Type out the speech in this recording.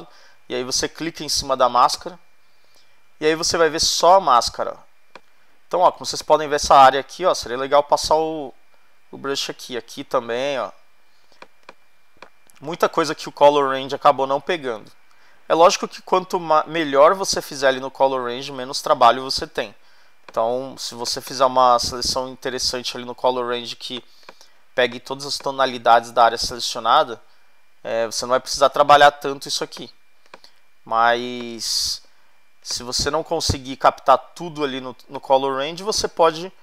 e aí você clica em cima da máscara, e aí você vai ver só a máscara. Então, ó, como vocês podem ver essa área aqui, ó, seria legal passar o brush aqui também, ó. Muita coisa que o Color Range acabou não pegando. É lógico que quanto melhor você fizer ali no Color Range, menos trabalho você tem. Então, se você fizer uma seleção interessante ali no Color Range que pegue todas as tonalidades da área selecionada, você não vai precisar trabalhar tanto isso aqui. Mas se você não conseguir captar tudo ali no Color Range, você pode